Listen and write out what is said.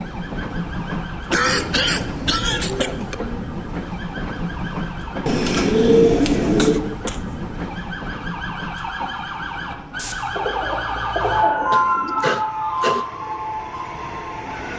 (no speech)